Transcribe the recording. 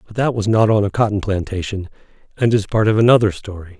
But that was not on a cotton plantation and is part of another story.